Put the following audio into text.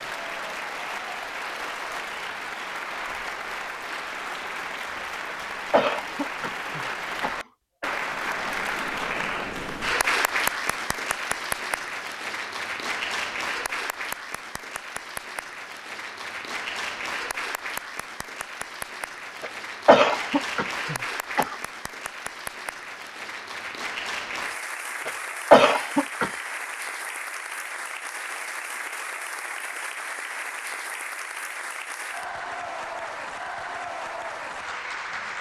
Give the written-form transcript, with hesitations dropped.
(no speech)